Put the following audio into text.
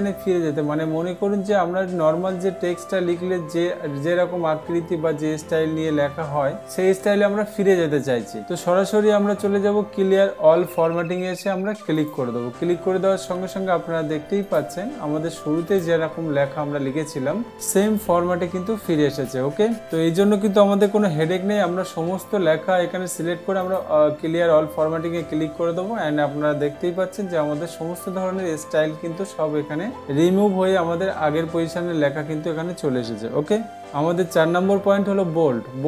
ফিরে যেতে, মানে মনে করুন যে আমরা নর্মাল যে টেক্সটটা লিখলে যেরকম আকৃতি বা যে স্টাইল নিয়ে লেখা হয় সেই স্টাইলে আমরা ফিরে যেতে চাইছি। তো সরাসরি আমরা চলে যাব ক্লিয়ার অল ফরম্যাটিং এ এসে আমরা ক্লিক করে দেবো। ক্লিক করে দেওয়ার সঙ্গে সঙ্গে আপনারা দেখতেই পাচ্ছেন আমাদের শুরুতে যেরকম লেখা আমরা লিখেছিলাম সেম ফরম্যাটে কিন্তু ফিরে এসেছে। ওকে, তো এই জন্য কিন্তু আমাদের কোনো হেডেক নেই, আমরা সমস্ত লেখা এখানে সিলেক্ট করে আমরা ক্লিয়ার অল ফরম্যাটিং এ ক্লিক করে দেবো। এন্ড আপনারা দেখতেই পাচ্ছেন যে আমাদের সমস্ত ধরনের স্টাইল কিন্তু সব এখানে রিমুভ হয়ে আমাদের আগের পজিশনের লেখা কিন্তু এখানে চলে এসেছে। ওকে, আমাদের 4 নম্বর পয়েন্ট হলো বোল্ড।